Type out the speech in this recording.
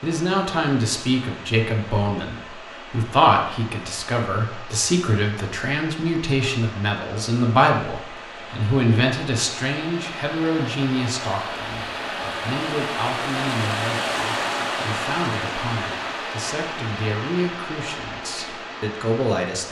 It is now time to speak of Jacob Bowman, who thought he could discover the secret of the transmutation of metals in the Bible, and who invented a strange, heterogeneous doctrine that mingled alchemy and religion, and founded upon it the sect of the Areocritians. Gobelitis